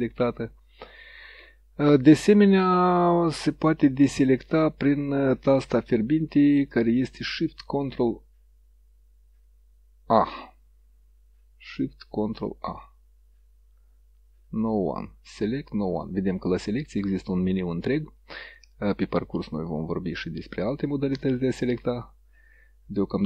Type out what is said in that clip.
selectată. De asemenea, se poate deselecta prin tasta fierbinte, care este Shift-Ctrl-A. Shift-Ctrl-A. No one. Select no one. Vedem că la selecție există un meniu întreg. Pe parcurs noi vom vorbi și despre alte modalități de a selecta. Deocamdată